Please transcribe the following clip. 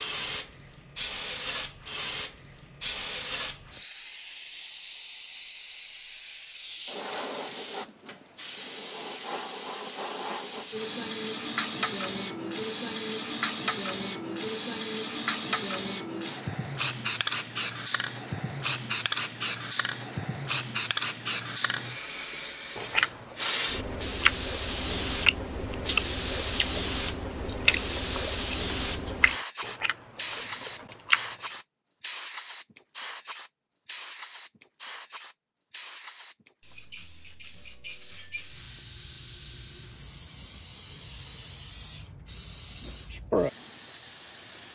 Bruh.